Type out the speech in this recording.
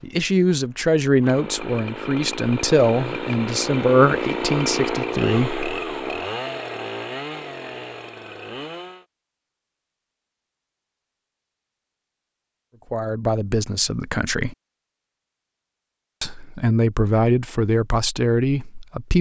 The issues of Treasury notes were increased until, in December 1863, required by the business of the country, and they provided for their posterity a